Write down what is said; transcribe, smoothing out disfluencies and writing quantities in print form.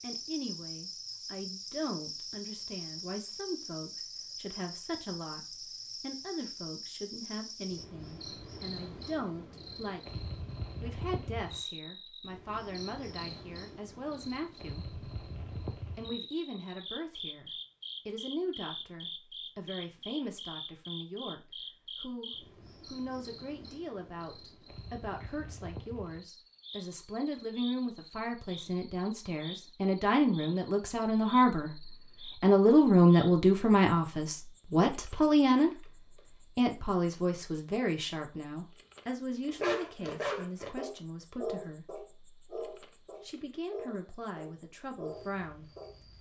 And anyway, I don't understand why some folks should have such a lot, and other folks shouldn't have anything. And I don't like it. We've had deaths here. My father and mother died here, as well as Matthew. And we've even had a birth here. It is a new doctor, a very famous doctor from New York, who knows a great deal about hurts like yours. There's a splendid living room with a fireplace in it downstairs, and a dining room that looks out on the harbor, and a little room that will do for my office. What, Pollyanna?" Aunt Polly's voice was very sharp now, as was usually the case when this question was put to her. She began her reply with a troubled frown.